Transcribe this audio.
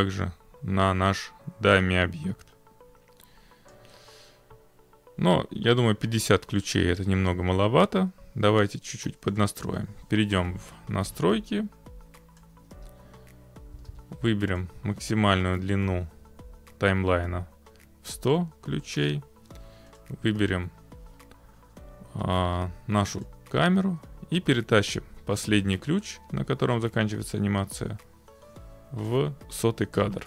также на наш dummy-объект. Но, я думаю, 50 ключей это немного маловато. Давайте чуть-чуть поднастроим. Перейдем в настройки. Выберем максимальную длину таймлайна в 100 ключей. Выберем нашу камеру и перетащим последний ключ, на котором заканчивается анимация, в 100-й кадр.